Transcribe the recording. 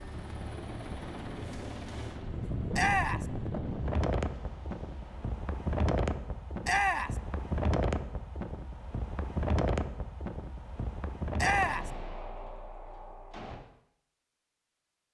(no speech)